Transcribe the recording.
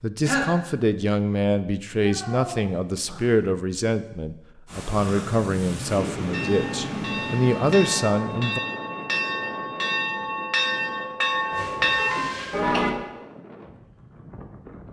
The discomfited young man betrays nothing of the spirit of resentment upon recovering himself from the ditch, and the other son